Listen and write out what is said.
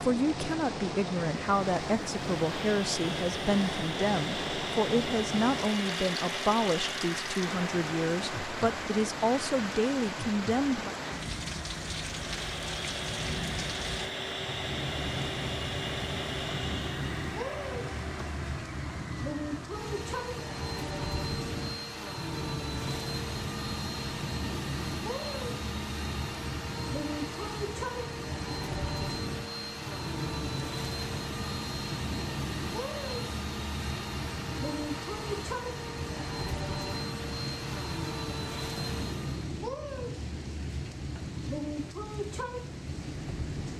For you cannot be ignorant how that execrable heresy has been condemned, for it has not only been abolished these 200 years, but it is also daily condemned by